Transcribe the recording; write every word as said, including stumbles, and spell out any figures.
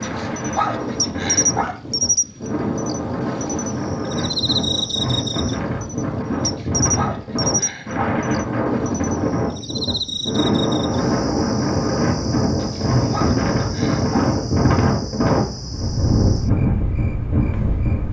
(no speech)